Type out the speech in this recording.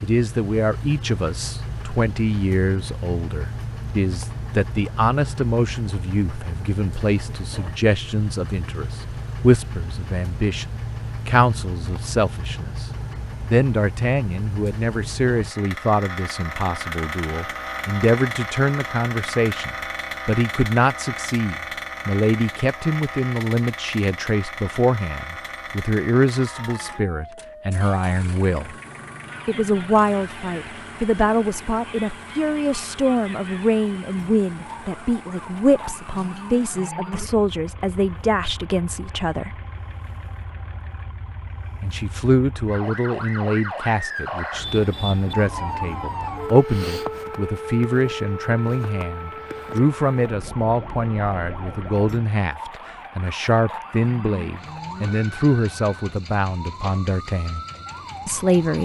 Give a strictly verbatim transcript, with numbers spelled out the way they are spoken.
It is that we are each of us twenty years older. It is that the honest emotions of youth have given place to suggestions of interest, whispers of ambition, counsels of selfishness. Then D'Artagnan, who had never seriously thought of this impossible duel, endeavored to turn the conversation, but he could not succeed. Milady kept him within the limits she had traced beforehand, with her irresistible spirit and her iron will. It was a wild fight, for the battle was fought in a furious storm of rain and wind that beat like whips upon the faces of the soldiers as they dashed against each other. And she flew to a little inlaid casket which stood upon the dressing table, opened it with a feverish and trembling hand, drew from it a small poignard with a golden haft and a sharp, thin blade, and then threw herself with a bound upon D'Artagnan. Slavery.